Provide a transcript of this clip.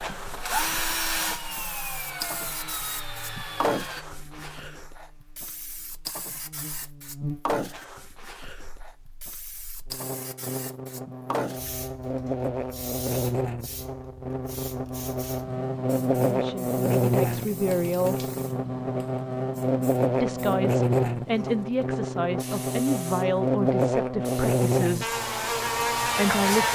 Reveal, disguise, and in the exercise of any vile or deceptive practices, and I look